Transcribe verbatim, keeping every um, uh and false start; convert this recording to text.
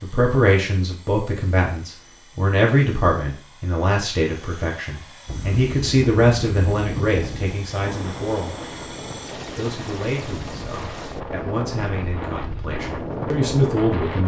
The preparations of both the combatants were in every department in the last state of perfection, and he could see the rest of the Hellenic race taking sides in the quarrel, those who delayed doing so at once having it in contemplation. Harry Smith Oldwick and